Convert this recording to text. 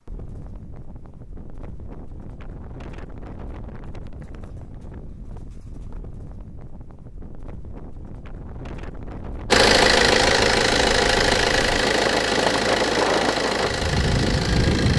(no speech)